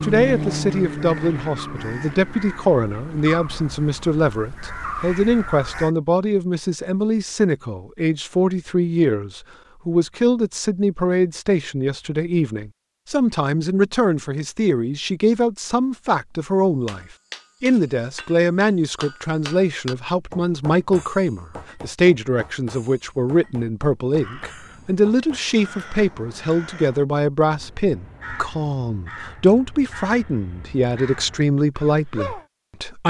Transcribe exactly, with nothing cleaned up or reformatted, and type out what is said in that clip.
Today at the City of Dublin Hospital, the Deputy Coroner, in the absence of Mister Leverett, held an inquest on the body of Missus Emily Sinico, aged forty-three years, who was killed at Sydney Parade Station yesterday evening. Sometimes, in return for his theories, she gave out some fact of her own life. In the desk lay a manuscript translation of Hauptmann's Michael Kramer, the stage directions of which were written in purple ink, and a little sheaf of papers held together by a brass pin. "Calm. Don't be frightened," he added extremely politely.